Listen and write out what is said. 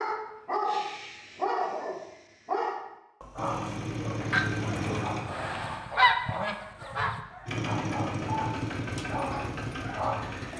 (no speech)